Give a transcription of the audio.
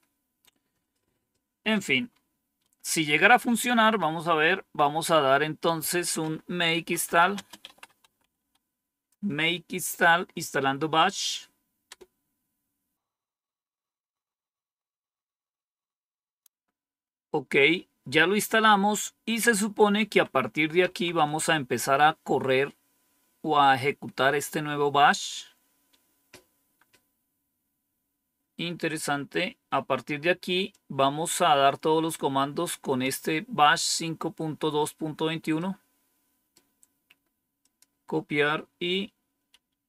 En fin, si llegara a funcionar, vamos a ver, vamos a dar entonces un make install instalando bash. Ok, ya lo instalamos y se supone que a partir de aquí vamos a empezar a correr o a ejecutar este nuevo bash. Interesante. A partir de aquí vamos a dar todos los comandos con este bash 5.2.21. Copiar y